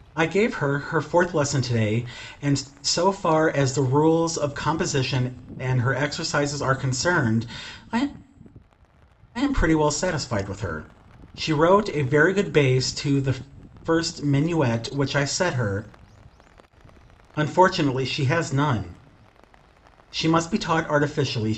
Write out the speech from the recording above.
I gave her her fourth lesson today, and so far as the rules of composition and her exercises are concerned, I am pretty well satisfied with her. She wrote a very good bass to the first minuet which I set her. Unfortunately she has none. She must be taught artificially.